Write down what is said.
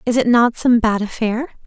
Is it not some bad affair?